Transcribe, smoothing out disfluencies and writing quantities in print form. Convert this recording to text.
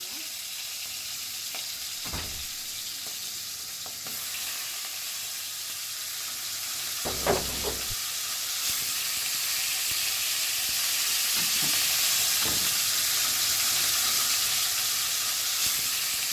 (no speech)